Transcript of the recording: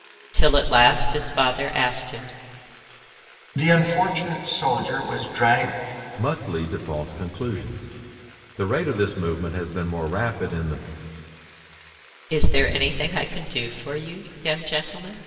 till at last his father asked him. The unfortunate soldier was dragged. Must lead to false conclusions. The rate of this movement has been more rapid in the... Is there anything I can do for you, young gentleman?